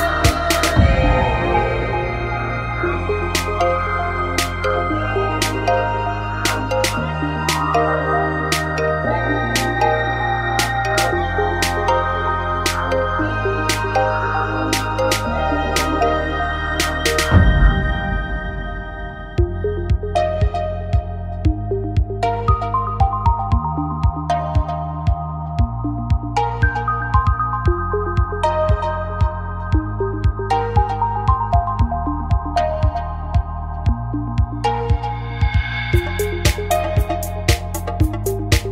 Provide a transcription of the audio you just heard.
(no speech)